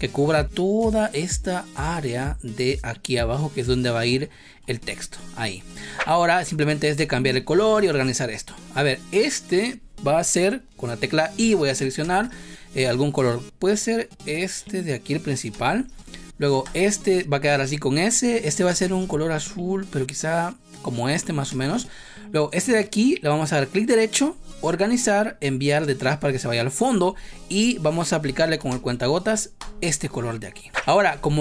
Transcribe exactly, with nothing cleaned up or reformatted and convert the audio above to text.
que cubra toda esta área de aquí abajo, que es donde va a ir el texto. Ahí. Ahora simplemente es de cambiar el color y organizar esto. A ver, este va a ser con la tecla I, voy a seleccionar eh, algún color. Puede ser este de aquí, el principal. Luego este va a quedar así con ese. Este va a ser un color azul, pero quizá como este más o menos. Luego este de aquí le vamos a dar clic derecho, organizar, enviar detrás para que se vaya al fondo. Y vamos a aplicarle con el cuentagotas este color de aquí. Ahora, como